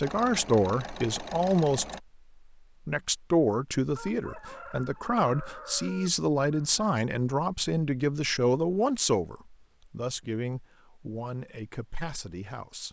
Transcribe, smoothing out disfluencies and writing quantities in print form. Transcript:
cigar store is almost next door to the theater, and the crowd sees the lighted sign and drops in to give the show the once-over, thus giving one a capacity house.